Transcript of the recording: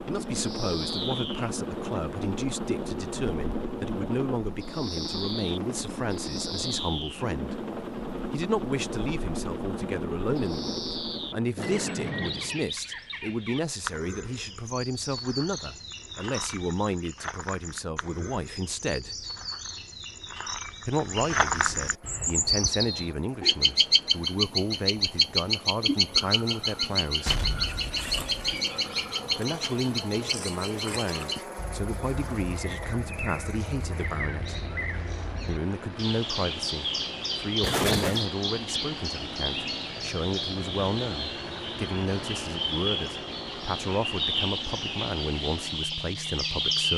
It must be supposed that what had passed at the club had induced Dick to determine that it would no longer become him to remain with Sir Francis as his humble friend. He did not wish to leave himself altogether alone in the world, and if this Dick were dismissed, it would be necessary that he should provide himself with another, unless he were minded to provide himself with a wife instead. Cannot rival, he said, the intense energy of an Englishman, who would work all day with his gun harder than ploughmen with their ploughs. The natural indignation of the man was aroused, so that by degrees it had come to pass that he hated the baronet. In the room there could be no privacy. 3 or 4 men had already spoken to the Count, showing that he was well known, giving notice, as it were, that Pateroff would become a public man when once he was placed in a public service.